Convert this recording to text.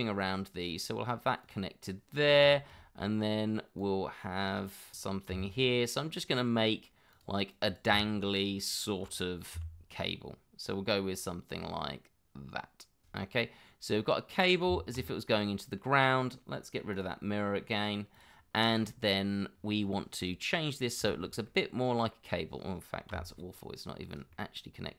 around these. So we'll have that connected there, and then we'll have something here. So I'm just going to make like a dangly sort of cable. So we'll go with something like that. Okay, so we've got a cable as if it was going into the ground. Let's get rid of that mirror again. And then we want to change this so it looks a bit more like a cable. Oh, in fact, that's awful. It's not even actually connected.